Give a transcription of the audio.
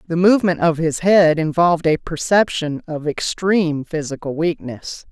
The movement of his head involved a perception of extreme physical weakness.